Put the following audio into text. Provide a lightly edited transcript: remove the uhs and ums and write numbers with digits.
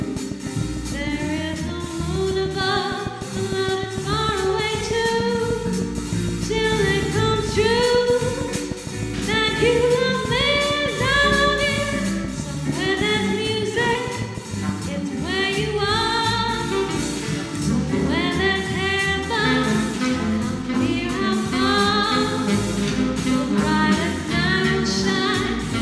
(no speech)